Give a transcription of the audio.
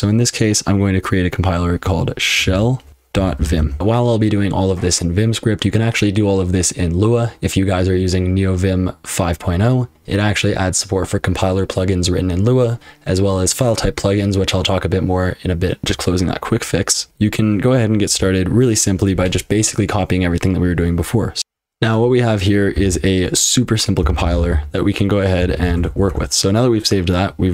So in this case, I'm going to create a compiler called shell.vim. While I'll be doing all of this in Vim script, you can actually do all of this in Lua. If you guys are using NeoVim 5.0, it actually adds support for compiler plugins written in Lua, as well as file type plugins, which I'll talk a bit more in a bit, just closing that quick fix. You can go ahead and get started really simply by just basically copying everything that we were doing before. Now what we have here is a super simple compiler that we can go ahead and work with. So now that we've saved that, we've